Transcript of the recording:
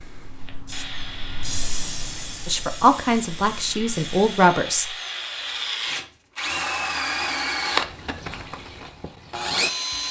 For all kinds of black shoes and old rubbers.